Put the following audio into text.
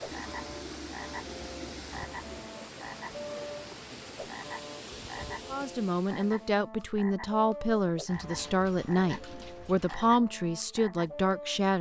Paused a moment and looked out between the tall pillars into the starlit night, where the palm trees stood like dark shadows